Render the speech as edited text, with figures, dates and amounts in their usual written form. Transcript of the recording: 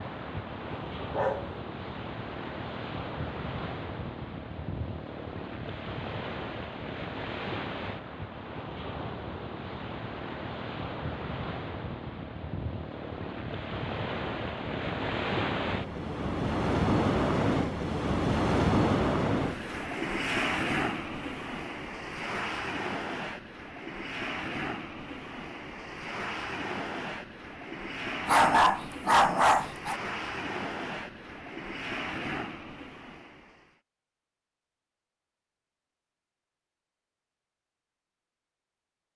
(no speech)